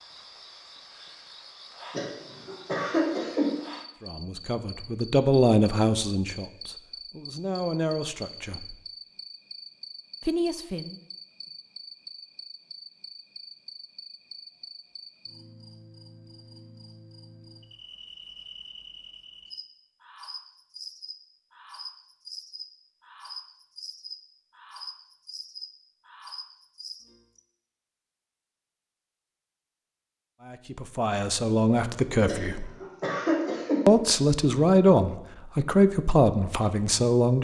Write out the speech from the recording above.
Thram was covered with a double line of houses and shops. It was now a narrow structure. Phineas Finn. Why keep a fire so long after the curfew? But let us ride on. I crave your pardon for having so long